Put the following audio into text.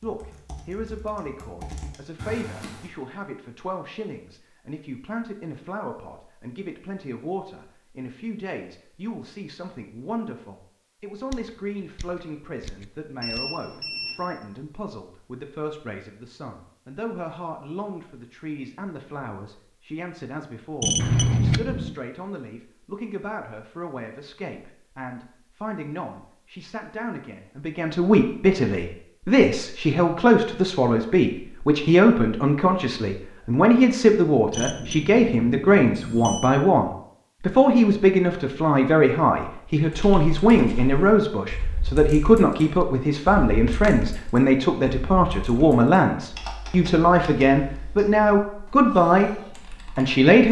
Look, here is a barley corn. As a favour, you shall have it for 12 shillings, and if you plant it in a flower pot and give it plenty of water, in a few days you will see something wonderful." It was on this green floating prison that Maia awoke, frightened and puzzled with the first rays of the sun. And though her heart longed for the trees and the flowers, she answered as before. She stood up straight on the leaf, looking about her for a way of escape, and, finding none, she sat down again and began to weep bitterly. This she held close to the swallow's beak, which he opened unconsciously, and when he had sipped the water, she gave him the grains one by one. Before he was big enough to fly very high, he had torn his wing in a rosebush, so that he could not keep up with his family and friends when they took their departure to warmer lands. "You to life again, but now, goodbye," and she laid